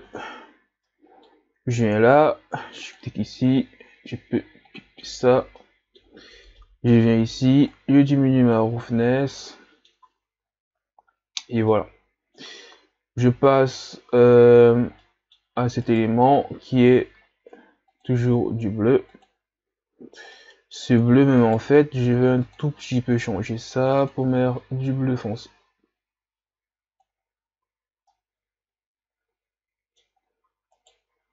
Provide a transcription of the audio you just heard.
Je viens là, je clique ici, je peux piquer ça. Je viens ici, je diminue ma roughness. Et voilà. Je passe à cet élément qui est toujours du bleu. Ce bleu même en fait, je vais un tout petit peu changer ça pour mettre du bleu foncé.